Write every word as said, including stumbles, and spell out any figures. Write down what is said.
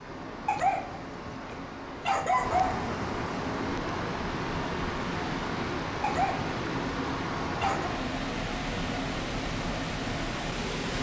(no speech)